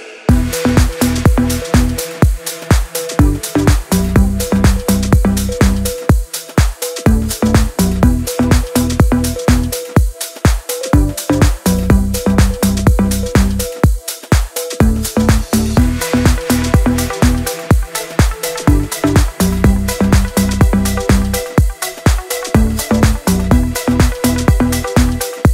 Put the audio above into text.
(no speech)